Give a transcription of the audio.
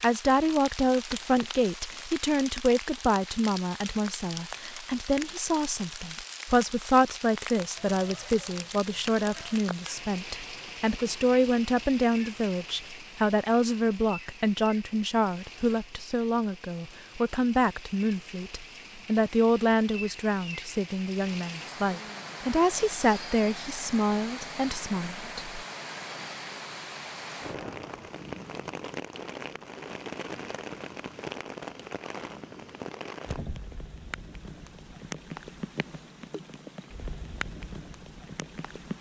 As Daddy walked out of the front gate he turned to wave good bye to Mamma and Marcella, and then he saw something. 'Twas with thoughts like this that I was busy while the short afternoon was spent, and the story went up and down the village how that Elzevir Block and John Trenchard, who left so long ago, were come back to Moonfleet, and that the old lander was drowned saving the young man's life. And as he sat there he smiled and smiled.